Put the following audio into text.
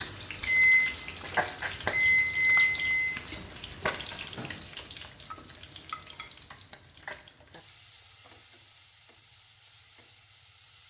(no speech)